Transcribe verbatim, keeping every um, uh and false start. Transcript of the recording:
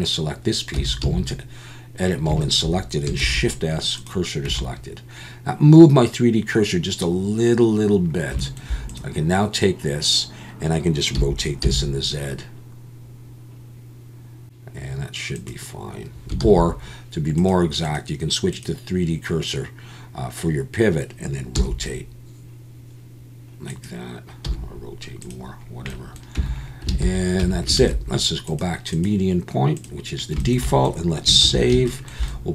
select this piece, go into edit mode and select it, and Shift S, cursor to selected. Now move my three D cursor just a little, little bit. So I can now take this and I can just rotate this in the Z. And that should be fine. Or to be more exact, you can switch to three D cursor uh, for your pivot and then rotate like that, or rotate more, whatever. And that's it. Let's just go back to median point, which is the default, and let's save. We'll